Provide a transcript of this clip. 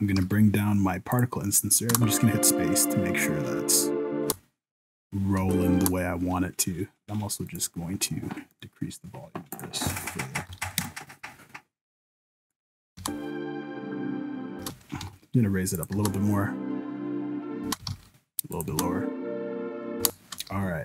I'm going to bring down my particle instancer. I'm just going to hit space to make sure that it's rolling the way I want it to. I'm also just going to decrease the volume of this further. I'm going to raise it up a little bit more, a little bit lower. All right.